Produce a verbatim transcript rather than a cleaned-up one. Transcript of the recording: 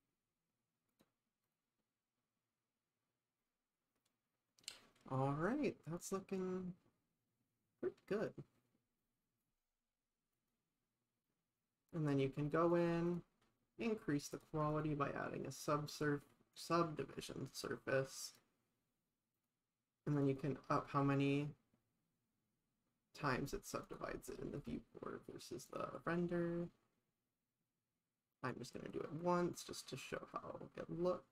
All right, that's looking pretty good. And then you can go in, increase the quality by adding a subsurf subdivision surface. And then you can up how many times it subdivides it in the viewport versus the render. I'm just going to do it once just to show how it looks.